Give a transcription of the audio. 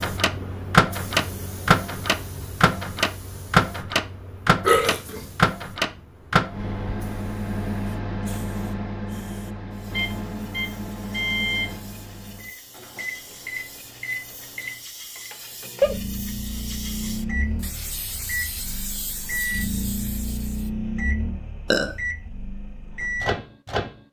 (no speech)